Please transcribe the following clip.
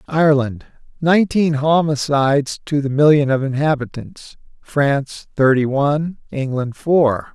Ireland, 19 homicides to the million of inhabitants. France, 31. England, 4.